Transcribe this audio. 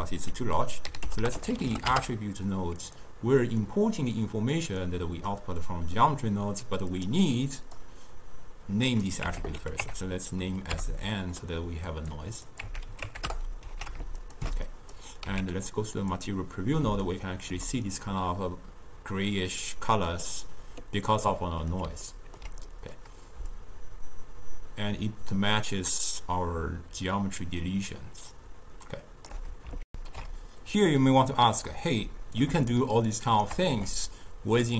It's too large. So let's take the attribute nodes. We're importing the information that we output from geometry nodes, but we need name this attribute first. So let's name as n so that we have a noise. Okay, and let's go to the material preview node. We can actually see this kind of grayish colors because of our noise. Okay, and it matches our geometry deletions. Okay, here you may want to ask, hey, you can do all these kind of things within